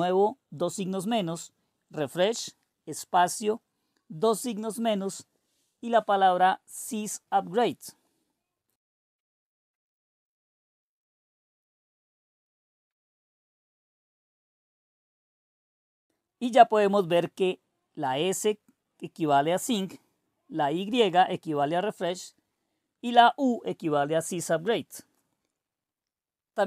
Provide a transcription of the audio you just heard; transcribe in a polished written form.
nuevo, 2 signos menos, refresh, espacio, 2 signos menos y la palabra sysupgrade. Y ya podemos ver que la S equivale a sync, la Y equivale a refresh y la U equivale a sysupgrade.